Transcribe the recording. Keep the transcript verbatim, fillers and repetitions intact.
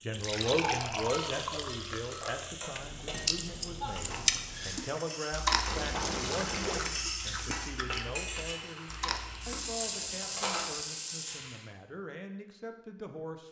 General Logan was at Louisville at the time this movement was made, and telegraphed dispatch to Washington, and proceeded no farther, he said. I saw the captain's earnestness in the matter, and accepted the horse